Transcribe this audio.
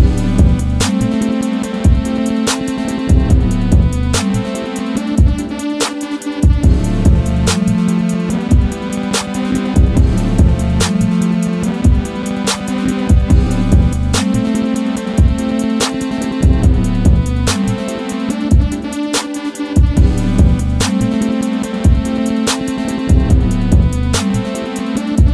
(no speech)